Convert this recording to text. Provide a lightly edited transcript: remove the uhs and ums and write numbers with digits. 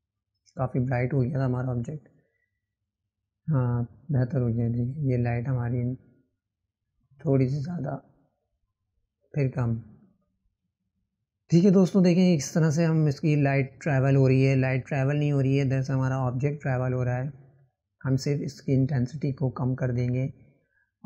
काफ़ी ब्राइट हो गया था हमारा ऑब्जेक्ट। हाँ बेहतर हो गया। देखिए ये लाइट हमारी थोड़ी सी ज़्यादा फिर कम। ठीक है दोस्तों, देखें इस तरह से हम इसकी लाइट ट्रैवल हो रही है, लाइट ट्रैवल नहीं हो रही है, जैसे हमारा ऑब्जेक्ट ट्रैवल हो रहा है। हम सिर्फ इसकी इंटेंसिटी को कम कर देंगे